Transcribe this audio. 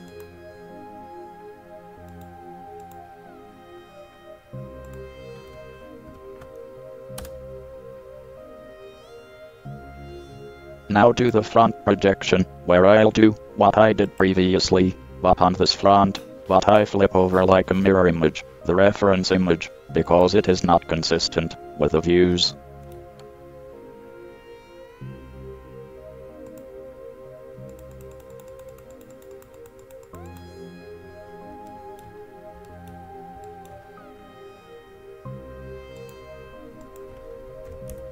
Now do the front projection, where I'll do what I did previously, but on this front, but I flip over like a mirror image, the reference image, because it is not consistent with the views.